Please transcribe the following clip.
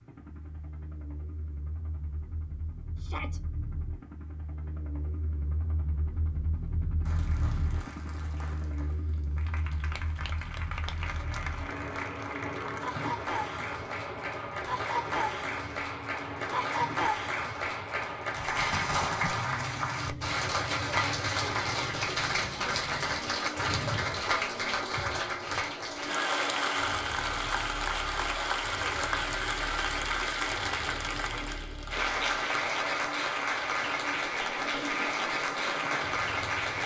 Shit!